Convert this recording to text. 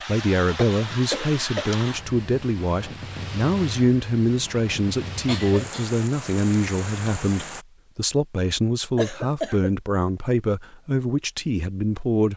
Lady Arabella, whose face had blanched to a deadly white, now resumed her ministrations at the tea-board as though nothing unusual had happened. The slop basin was full of half-burned brown paper, over which tea had been poured.